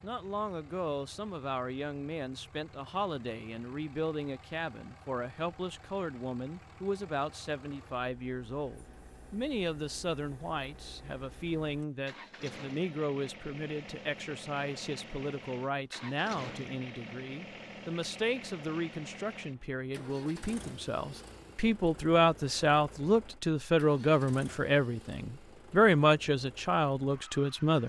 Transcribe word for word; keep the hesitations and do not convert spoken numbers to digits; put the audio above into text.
Not long ago, some of our young men spent a holiday in rebuilding a cabin for a helpless colored woman who was about seventy-five years old. Many of the Southern whites have a feeling that if the Negro is permitted to exercise his political rights now to any degree, the mistakes of the Reconstruction period will repeat themselves. People throughout the South looked to the federal government for everything, very much as a child looks to its mother.